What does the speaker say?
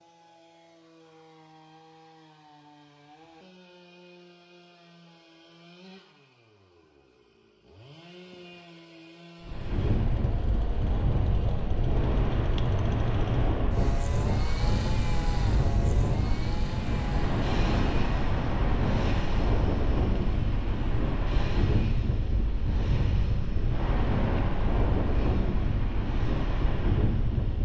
(no speech)